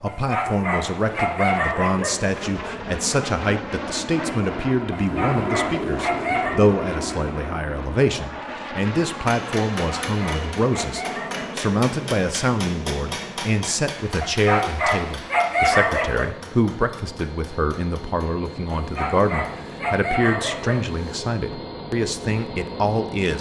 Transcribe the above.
A platform was erected round the bronze statue at such a height that the statesman appeared to be one of the speakers, though at a slightly higher elevation, and this platform was hung with roses, surmounted by a sounding board, and set with a chair and table. The secretary, who breakfasted with her in the parlor looking onto the garden, had appeared strangely excited. "Curious thing it all is,"